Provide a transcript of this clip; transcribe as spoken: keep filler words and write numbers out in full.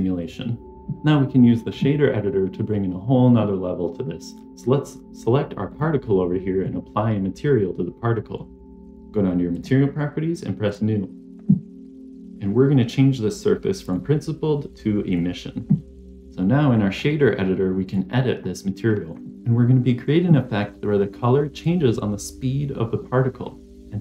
simulation. Now we can use the shader editor to bring in a whole nother level to this. So let's select our particle over here and apply a material to the particle. Go down to your material properties and press new. And we're going to change this surface from principled to emission. So now in our shader editor, we can edit this material. And we're going to be creating an effect where the color changes on the speed of the particle.